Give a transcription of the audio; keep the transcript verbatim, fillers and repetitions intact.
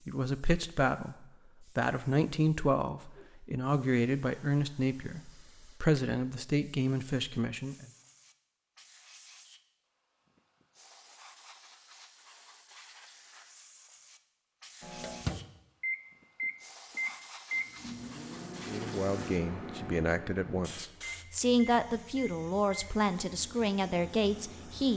It was a pitched battle, that of nineteen twelve, inaugurated by Ernest Napier, President of the State Game and Fish Commission. Wild game should be enacted at once. Seeing that the feudal lords planned to screen at their gates, he